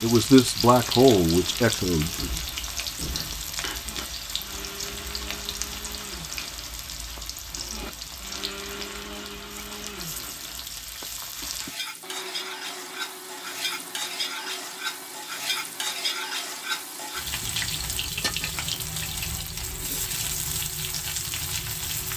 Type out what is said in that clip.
It was this black hole which echoed.